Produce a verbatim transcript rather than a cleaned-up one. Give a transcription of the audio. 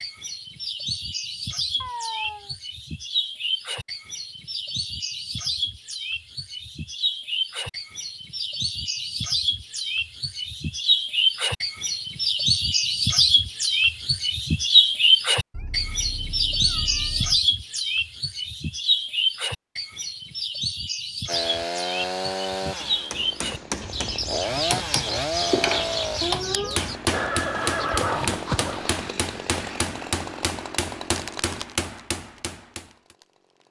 (no speech)